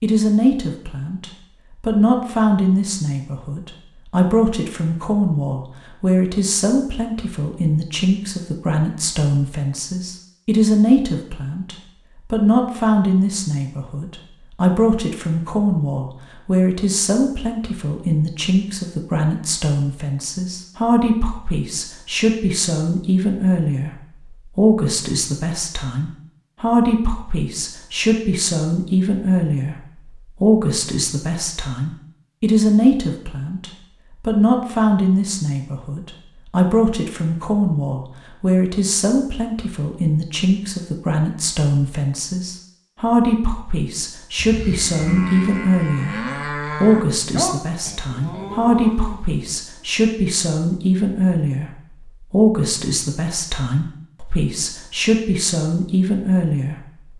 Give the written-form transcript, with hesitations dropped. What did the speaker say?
It is a native plant, but not found in this neighbourhood. I brought it from Cornwall, where it is so plentiful in the chinks of the granite stone fences. It is a native plant, but not found in this neighbourhood. I brought it from Cornwall, where it is so plentiful in the chinks of the granite stone fences. Hardy poppies should be sown even earlier. August is the best time. Hardy poppies should be sown even earlier. August is the best time. It is a native plant, but not found in this neighbourhood. I brought it from Cornwall, where it is so plentiful in the chinks of the granite stone fences. Hardy poppies should be sown even earlier. August is the best time. Hardy poppies should be sown even earlier. August is the best time. Poppies should be sown even earlier.